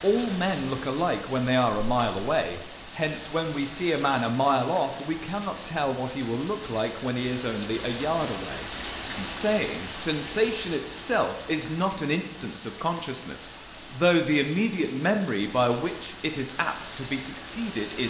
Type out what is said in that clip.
All men look alike when they are a mile away. Hence, when we see a man a mile off, we cannot tell what he will look like when he is only a yard away. In saying, sensation itself is not an instance of consciousness, though the immediate memory by which it is apt to be succeeded is